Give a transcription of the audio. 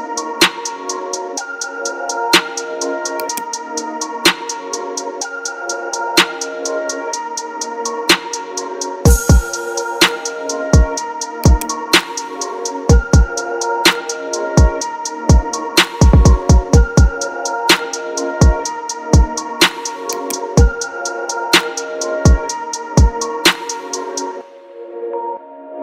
(no speech)